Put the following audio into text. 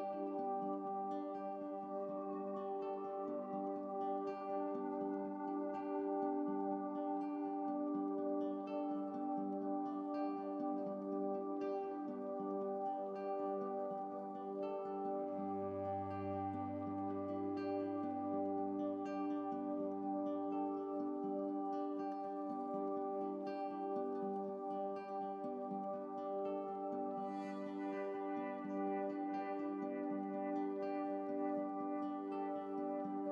(no speech)